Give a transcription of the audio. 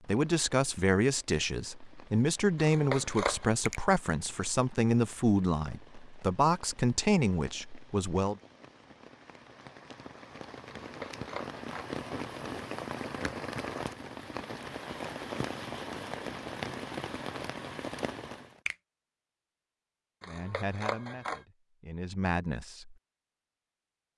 They would discuss various dishes, and Mr. Damon was to express a preference for something in the food line, the box containing which was well. Man had a method in his madness.